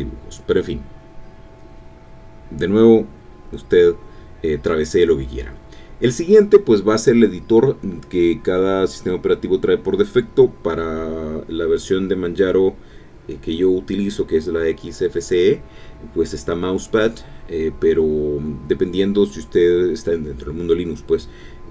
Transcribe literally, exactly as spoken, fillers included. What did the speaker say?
dibujos. Pero en fin, de nuevo usted eh, travesee lo que quiera. El siguiente pues va a ser el editor que cada sistema operativo trae por defecto. Para la versión de Manjaro eh, que yo utilizo, que es la X F C E, pues está Mousepad, eh, pero dependiendo si usted está dentro del mundo Linux, pues